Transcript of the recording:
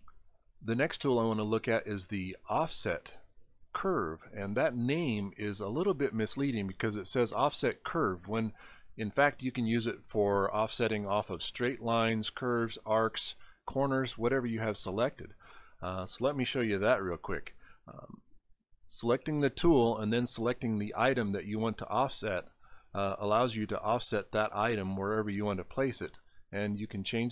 The next tool I want to look at is the offset curve, and that name is a little bit misleading because it says offset curve when in fact you can use it for offsetting off of straight lines, curves, arcs, corners, whatever you have selected. So let me show you that real quick. Selecting the tool and then selecting the item that you want to offset allows you to offset that item wherever you want to place it, and you can change